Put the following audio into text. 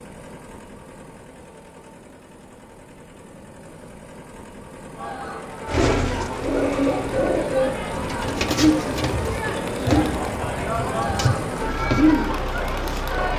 (no speech)